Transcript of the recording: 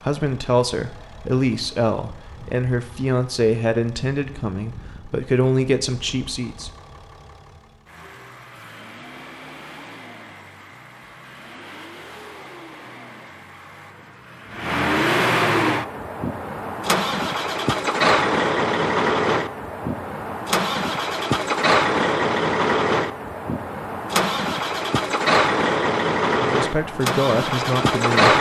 Husband tells her, Elise L., and her fiancé had intended coming, but could only get some cheap seats. Respect for Garth has not diminished.